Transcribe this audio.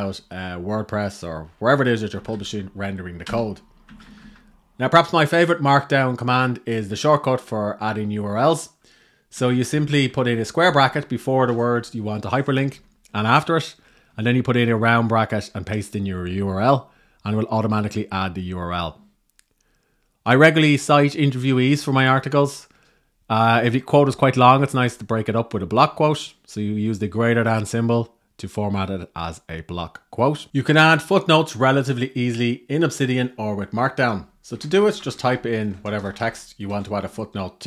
WordPress or wherever it is that you're publishing, rendering the code. Now, perhaps my favorite Markdown command is the shortcut for adding URLs. So you simply put in a square bracket before the words you want to hyperlink and after it, and then you put in a round bracket and paste in your URL, and it will automatically add the URL. I regularly cite interviewees for my articles. If the quote is quite long, it's nice to break it up with a block quote. So you use the greater than symbol to format it as a block quote. You can add footnotes relatively easily in Obsidian or with Markdown. So to do it, just type in whatever text you want to add a footnote to.